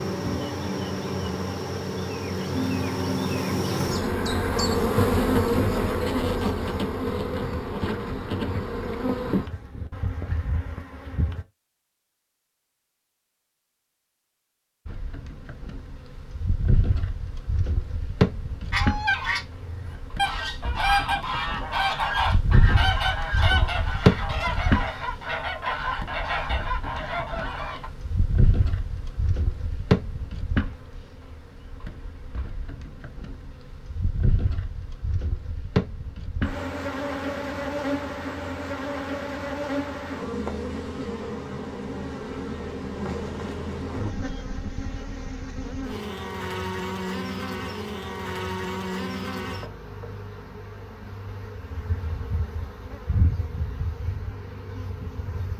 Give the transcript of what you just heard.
(no speech)